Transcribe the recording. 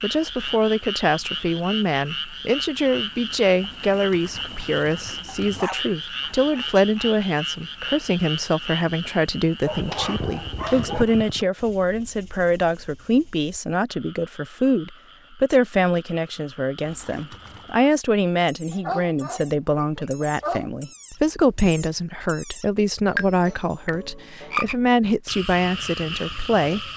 But just before the catastrophe, one man, integer vitae Galerius Purus, sees the truth. Dillard fled into a hansom, cursing himself for having tried to do the thing cheaply. Biggs put in a cheerful word and said prairie dogs were clean beasts and ought to be good for food, but their family connections were against them. I asked what he meant, and he grinned and said they belonged to the rat family. Physical pain doesn't hurt, at least not what I call hurt. If a man hits you by accident or play,